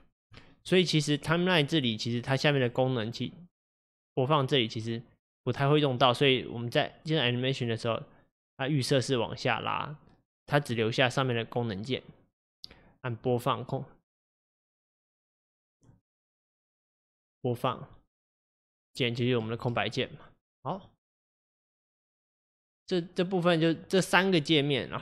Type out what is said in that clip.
所以其实 timeline 这里其实它下面的功能播放这里其实不太会用到，所以我们在进入 animation 的时候，它预设是往下拉，它只留下上面的功能键，按播放键就是我们的空白键嘛。好，这部分就这3个界面，然